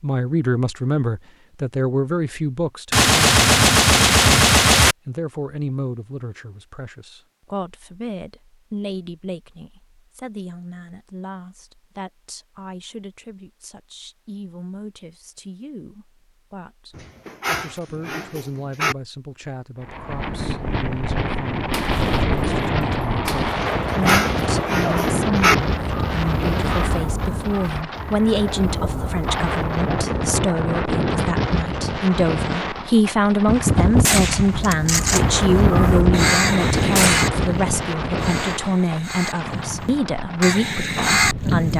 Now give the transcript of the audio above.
My reader must remember that there were very few books to and therefore any mode of literature was precious. God forbid, Lady Blakeney, said the young man at last, that I should attribute such evil motives to you, but... After supper, which was enlivened by simple chat about the crops and doings of the farm, face before him, when the agent of the French government stole your papers that night in Dover, he found amongst them certain plans which you or your leader meant to carry out for the rescue of the Comte de Tournay and others. Leader was equally, undoubtedly,